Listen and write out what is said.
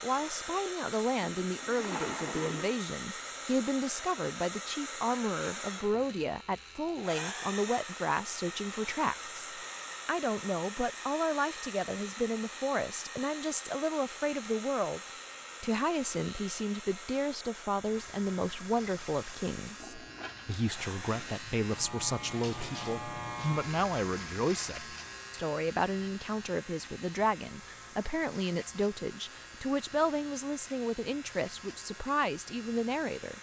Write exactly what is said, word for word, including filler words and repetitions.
While spying out the land in the early days of the invasion, he had been discovered by the chief armorer of Barodia at full length on the wet grass searching for tracks. "I don't know, but all our life together has been in the forest, and I'm just a little afraid of the world." To Hyacinth he seemed the dearest of fathers and the most wonderful of kings. "I used to regret that bailiffs were such low people, but now I rejoice at it." Story about an encounter of his with the dragon, apparently in its dotage, to which Belvane was listening with an interest which surprised even the narrator.